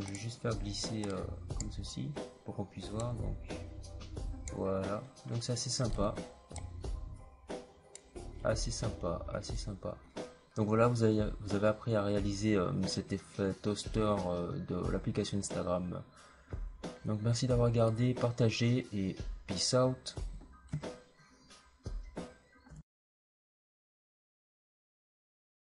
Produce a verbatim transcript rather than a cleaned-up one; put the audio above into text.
Je vais juste faire glisser euh, comme ceci pour qu'on puisse voir. Donc voilà, donc c'est assez sympa, assez sympa, assez sympa. Donc voilà, vous avez, vous avez appris à réaliser euh, cet effet toaster euh, de l'application Instagram. Donc merci d'avoir regardé, partagé et peace out.